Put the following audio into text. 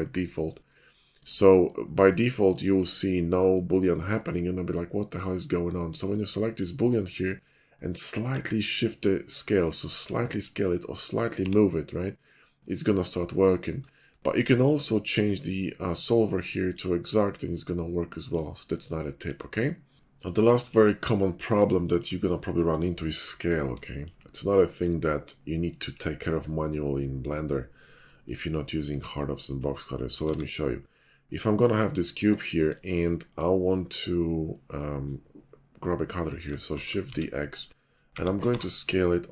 default. So by default, you'll see no boolean happening, and you'll be like, what the hell is going on? So when you select this boolean here and slightly shift the scale, so slightly scale it or slightly move it, right? It's gonna start working. But you can also change the solver here to exact, and it's gonna work as well. So that's not a tip, okay? Now the last very common problem that you're gonna probably run into is scale, okay? It's not a thing that you need to take care of manually in Blender if you're not using Hardops and box cutters. So let me show you. If I'm gonna have this cube here and I want to grab a cutter here, so Shift D X, and I'm going to scale it